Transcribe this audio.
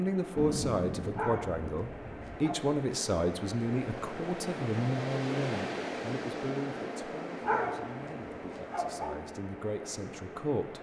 Finding the four sides of a quadrangle, each one of its sides was nearly 1/4 of a mile long, and it was believed that 12,000 men would be exercised in the great central court.